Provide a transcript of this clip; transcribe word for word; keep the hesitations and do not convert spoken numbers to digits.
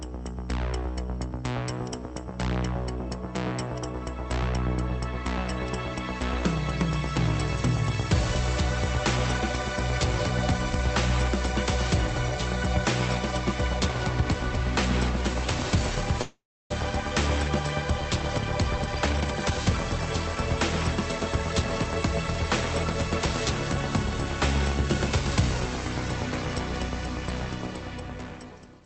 (no speech)